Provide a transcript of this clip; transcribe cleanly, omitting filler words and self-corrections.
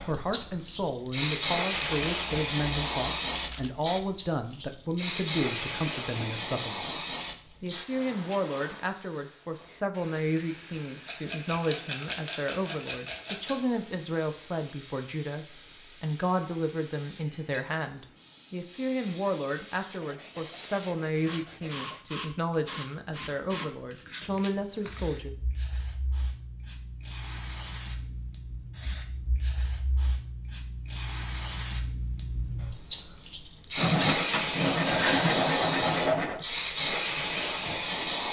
Her heart and soul were in the cause for which those men had fought, and all was done that woman could do to comfort them in their sufferings. The Assyrian warlord afterwards forced several Nairi kings to acknowledge him as their overlord. The children of Israel fled before Judah, and God delivered them into their hand. The Assyrian warlord afterwards forced several Nairi kings to acknowledge him as their overlord. Shalmaneser's soldiers